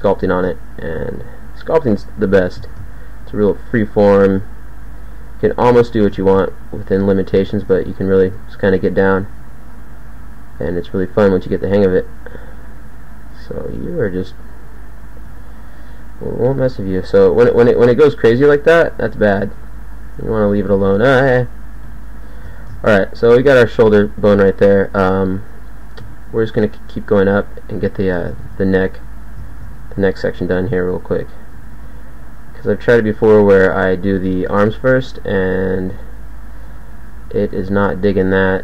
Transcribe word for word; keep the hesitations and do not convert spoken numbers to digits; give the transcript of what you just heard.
sculpting on it, and sculpting's the best. It's a real free form. You can almost do what you want within limitations, but you can really just kind of get down, and it's really fun once you get the hang of it. So you are just, well, it won't mess with you. So when it, when it when it goes crazy like that, that's bad. You want to leave it alone. Ah. Alright, so we got our shoulder bone right there. Um, we're just going to keep going up and get the uh, the neck the neck section done here real quick, because I've tried it before where I do the arms first and it is not digging that.